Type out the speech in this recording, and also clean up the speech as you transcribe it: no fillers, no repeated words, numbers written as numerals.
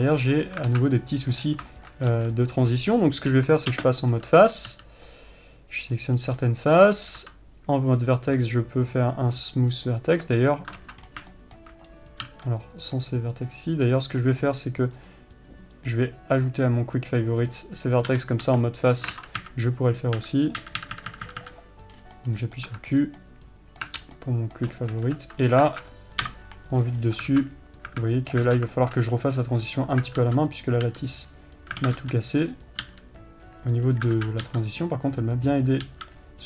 D'ailleurs, j'ai à nouveau des petits soucis de transition. Donc ce que je vais faire, c'est que je passe en mode face. Je sélectionne certaines faces. En mode vertex, je peux faire un smooth vertex. D'ailleurs, alors sans ces vertex ici, d'ailleurs, ce que je vais faire, c'est que je vais ajouter à mon quick favorite ces vertex comme ça en mode face. Je pourrais le faire aussi. Donc j'appuie sur Q pour mon quick favorite. Et là, en vue de dessus, vous voyez que là, il va falloir que je refasse la transition un petit peu à la main, puisque la lattice m'a tout cassé. Au niveau de la transition, par contre, elle m'a bien aidé